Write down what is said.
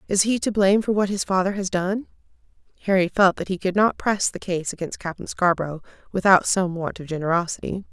Is he to blame for what his father has done? Harry felt that he could not press the case against Captain Scarborough without some want of generosity.